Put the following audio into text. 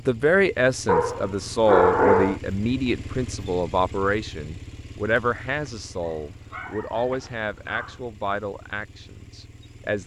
The very essence of the soul, or the immediate principle of operation, whatever has a soul, would always have actual vital actions, as